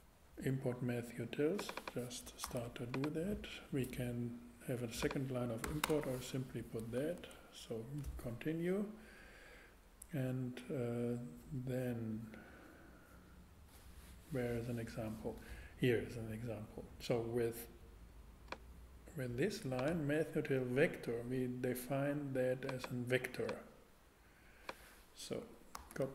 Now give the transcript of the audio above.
import math-utils, just start to do that. We can have a second line of import or simply put that. So continue, and then where is an example? Here is an example. So with this line math-util vector, we define that as a vector. So